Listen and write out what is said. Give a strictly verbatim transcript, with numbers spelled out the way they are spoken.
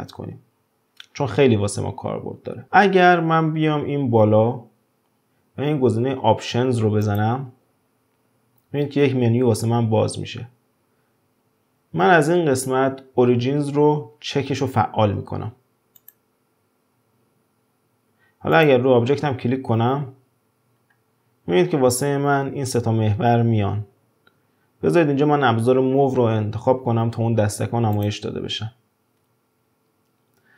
کنیم چون خیلی واسه ما کاربرد داره. اگر من بیام این بالا و این گزینه آپشنز رو بزنم، ببینید که یک منیو واسه من باز میشه. من از این قسمت اوریجینز رو چکش رو فعال میکنم. حالا اگر رو آبجکت هم کلیک کنم، ببینید که واسه من این سه تا محور میان. بذارید اینجا من ابزار موو رو انتخاب کنم تا اون دستک‌ها نمایش داده بشن.